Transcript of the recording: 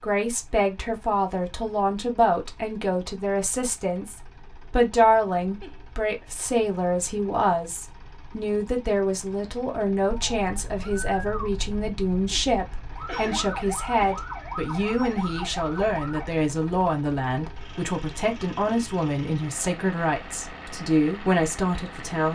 Grace begged her father to launch a boat and go to their assistance, but Darling, brave sailor as he was, knew that there was little or no chance of his ever reaching the doomed ship, and shook his head. But you and he shall learn that there is a law in the land which will protect an honest woman in her sacred rights. To do, when I started for town,